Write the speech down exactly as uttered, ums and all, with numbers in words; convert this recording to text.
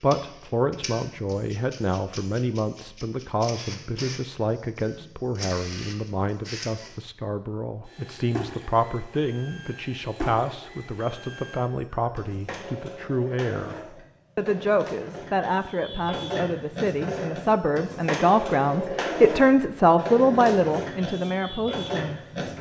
But Florence Mountjoy had now for many months been the cause of bitter dislike against poor Harry in the mind of Augustus Scarborough. It seems the proper thing that she shall pass with the rest of the family property to the true heir. But the joke is that after it passes out of the city and the suburbs and the golf grounds, it turns itself little by little into the Mariposa train.